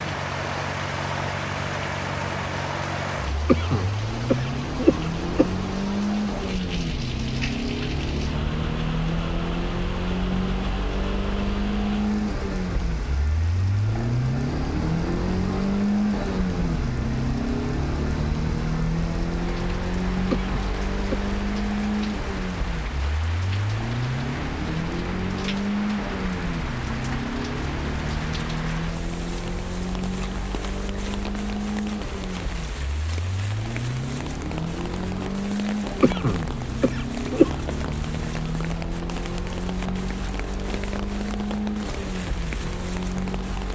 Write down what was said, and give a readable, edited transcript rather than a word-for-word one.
(no speech)